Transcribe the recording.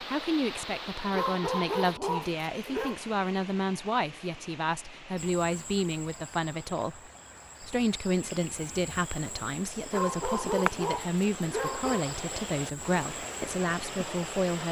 How can you expect the paragon to make love to you, dear, if he thinks you are another man's wife? Yetive asked, her blue eyes beaming with the fun of it all. Strange coincidences did happen at times, yet there was a possibility that her movements were correlated to those of Grell. Its elapsed before Foyle heard